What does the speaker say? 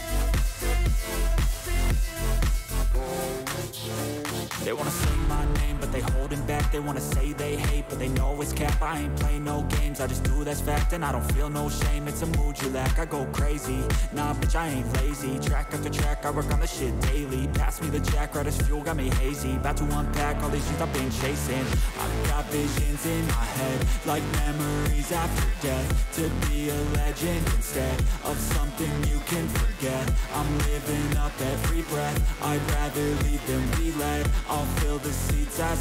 They wanna say my name, but they holding back. They wanna say they hate, but they know it's cap. I ain't play no games, I just do that's fact. And I don't feel no shame, it's a mood you lack. I go crazy, nah bitch I ain't lazy. Track after track, I work on the shit daily. Pass me the jack, right as fuel, got me hazy. About to unpack all these things I've been chasing. I've got visions in my head, like memories after death. To be a legend instead of something you can forget. I'm living up every breath, I'd rather lead than be led. I'll fill the seats as